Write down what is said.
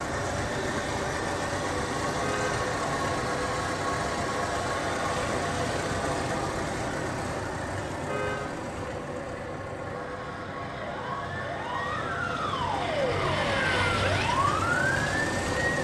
(no speech)